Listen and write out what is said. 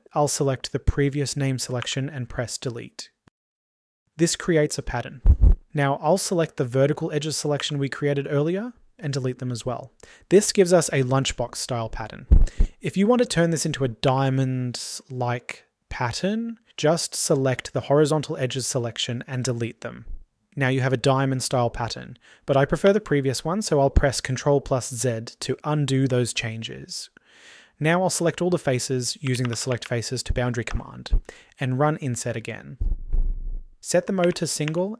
I'll select the previous name selection and press delete. This creates a pattern. Now I'll select the vertical edges selection we created earlier and delete them as well. This gives us a lunchbox style pattern. If you want to turn this into a diamond-like pattern, just select the horizontal edges selection and delete them. Now you have a diamond style pattern, but I prefer the previous one, so I'll press Ctrl+Z to undo those changes. Now I'll select all the faces using the Select Faces to Boundary command and run Inset again. Set the mode to single